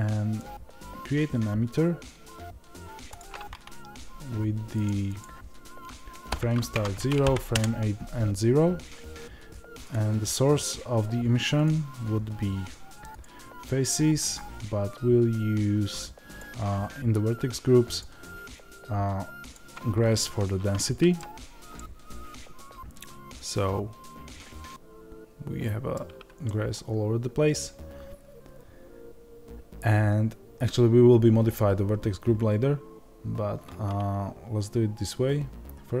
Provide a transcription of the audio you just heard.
and create an emitter with the frame start 0, frame 8 and 0, and the source of the emission would be faces, but we'll use in the vertex groups grass for the density. So we have a grass all over the place, and actually we will be modify the vertex group later, but let's do it this way first.